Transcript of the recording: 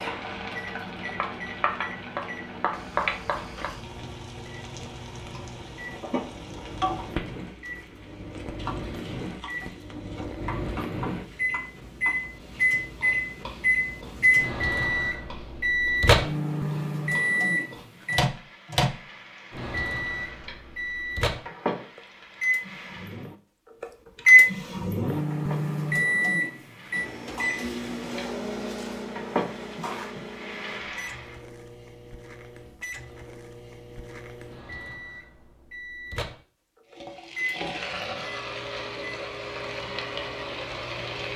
(no speech)